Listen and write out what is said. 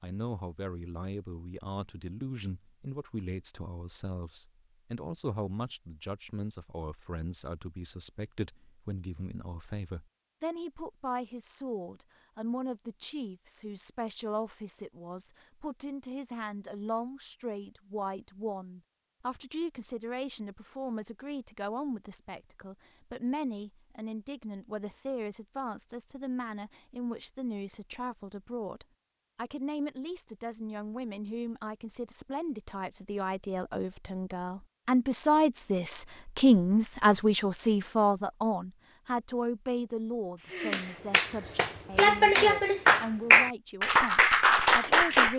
I know how very liable we are to delusion in what relates to ourselves, and also how much the judgments of our friends are to be suspected when given in our favour." Then he put by his sword, and one of the chiefs, whose special office it was, put into his hand a long, straight, white wand. After due consideration the performers agreed to go on with the spectacle, but many and indignant were the theories advanced as to the manner in which the news had travelled abroad. I could name at least a dozen young women whom I consider splendid types of the ideal Overton girl. And besides this, kings, as we shall see farther on, had to obey the law the same as their subjects, and will write you at once.